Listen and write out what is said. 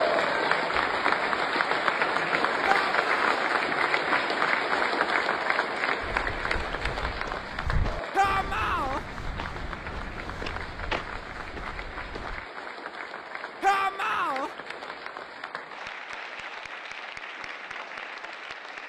(no speech)